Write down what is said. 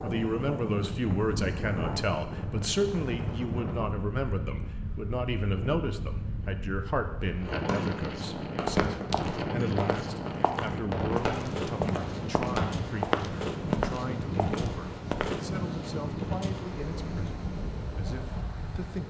Do you remember those few words I cannot tell, but certainly you would not have remembered them, would not even have noticed them, had your heart been at Nethercoats, etc. And at last, after whirling, tumbling, trying to creep over, trying to move over, it settles itself quietly in its prison, as if to think